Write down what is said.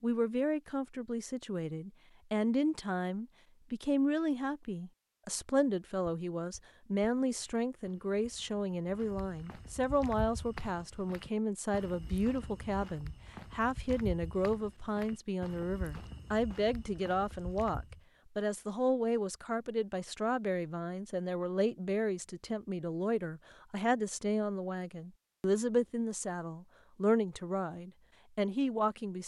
We were very comfortably situated, and in time became really happy. A splendid fellow he was, manly strength and grace showing in every line. Several miles were passed when we came in sight of a beautiful cabin, half hidden in a grove of pines beyond the river. I begged to get off and walk, but as the whole way was carpeted by strawberry vines and there were late berries to tempt me to loiter, I had to stay on the wagon. Elizabeth in the saddle, learning to ride, and he walking beside